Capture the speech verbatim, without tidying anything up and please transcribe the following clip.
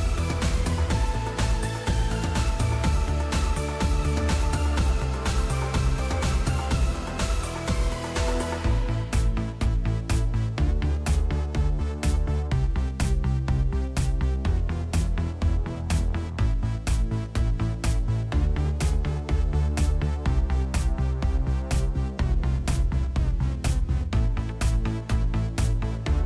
(no speech)